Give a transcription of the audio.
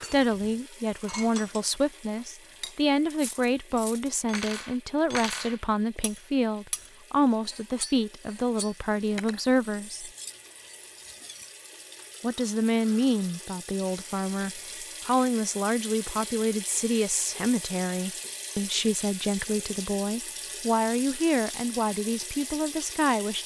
Steadily, yet with wonderful swiftness, the end of the great bow descended until it rested upon the pink field, almost at the feet of the little party of observers. "What does the man mean," thought the old farmer, "calling this largely populated city a cemetery?" She said gently to the boy, "Why are you here, and why do these people of the sky wish